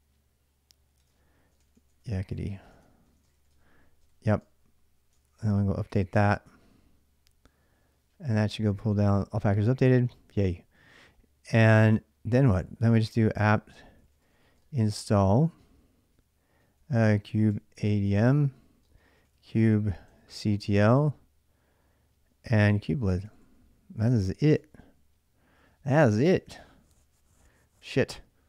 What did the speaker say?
Yakety. Yep. And I'm going to update that. And that should go pull down all packers updated. Yay. And then what? Then we just do apt install kubeadm, kubectl, and kubelid. That is it. That is it. Shit.